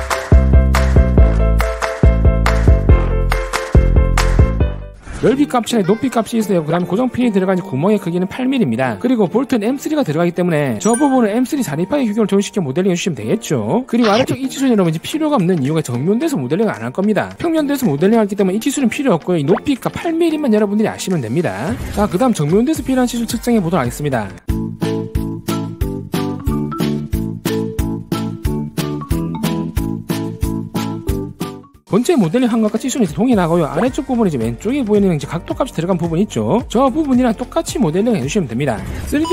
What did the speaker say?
넓이값이나 높이값이 있어요. 그 다음에 고정핀이 들어간 구멍의 크기는 8mm입니다. 그리고 볼트는 M3가 들어가기 때문에 저 부분은 M3 잔입하기 규격을 적용시켜 모델링 해주시면 되겠죠. 그리고 아래쪽 이 치수는 여러분 필요가 없는 이유가 정면대에서 모델링을 안 할 겁니다. 평면대에서 모델링하기 때문에 이 치수는 필요 없고요. 이 높이값 8mm만 여러분들이 아시면 됩니다. 자, 그 다음 정면대에서 필요한 치수를 측정해 보도록 하겠습니다. 본체 모델링 한 것과 치수는 이제 동일하고요. 아래쪽 부분이 이제 왼쪽에 보이는 이제 각도값이 들어간 부분 있죠. 저 부분이랑 똑같이 모델링 해주시면 됩니다.